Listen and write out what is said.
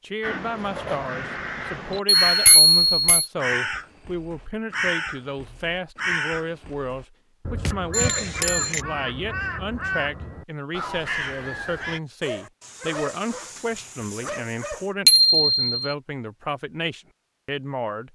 Cheered by my stars, supported by the omens of my soul, we will penetrate to those vast and glorious worlds which my wisdom tells me lie yet untracked in the recesses of the circling sea. They were unquestionably an important force in developing the prophet nation. Ed Mard.